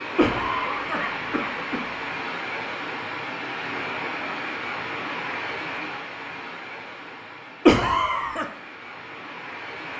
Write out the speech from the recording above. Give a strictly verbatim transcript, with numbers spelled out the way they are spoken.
(no speech)